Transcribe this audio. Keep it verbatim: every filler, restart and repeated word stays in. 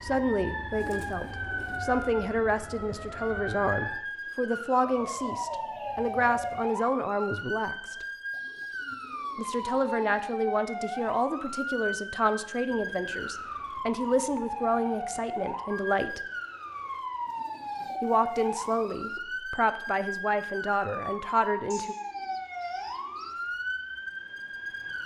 Suddenly, Wakem felt something had arrested Mister Tulliver's arm, for the flogging ceased, and the grasp on his own arm was relaxed. Mister Tulliver naturally wanted to hear all the particulars of Tom's trading adventures, and he listened with growing excitement and delight. He walked in slowly, propped by his wife and daughter, and tottered into